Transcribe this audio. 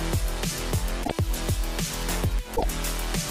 (no speech)